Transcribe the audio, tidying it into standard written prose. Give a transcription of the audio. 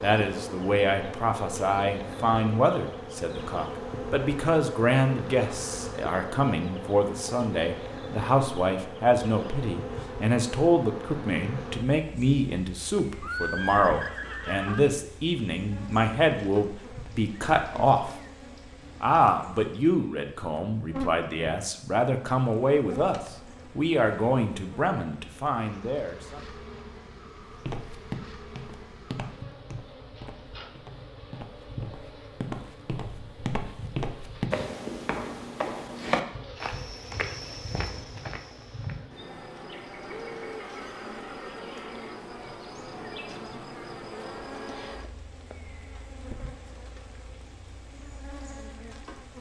"That is the way I prophesy fine weather," said the cock. "But because grand guests are coming for the Sunday, the housewife has no pity, and has told the cookmaid to make me into soup for the morrow, and this evening my head will be cut off." "Ah, but you, Redcomb," replied the ass, "rather come away with us. We are going to Bremen to find there something."